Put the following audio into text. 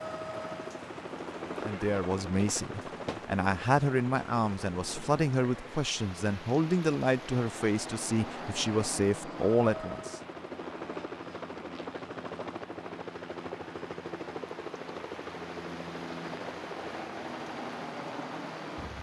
And there was Maisie, and I had her in my arms and was flooding her with questions and holding the light to her face to see if she was safe all at once.